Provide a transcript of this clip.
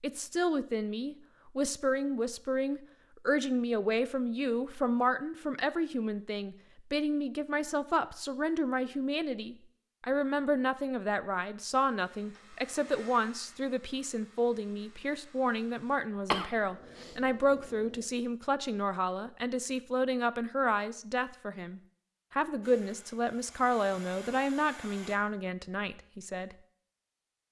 It's still within me, whispering, urging me away from you, from Martin, from every human thing, bidding me give myself up, surrender my humanity. I remember nothing of that ride, saw nothing, except that once, through the peace enfolding me, pierced warning that Martin was in peril, and I broke through to see him clutching Norhala, and to see floating up in her eyes death for him. Have the goodness to let Miss Carlyle know that I am not coming down again tonight, he said.